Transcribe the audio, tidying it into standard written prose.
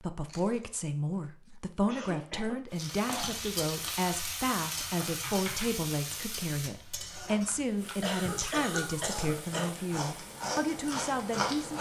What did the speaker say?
But before he could say more, the phonograph turned and dashed up the road as fast as its 4 table legs could carry it, and soon it had entirely disappeared from their view. Hugged it to himself that decent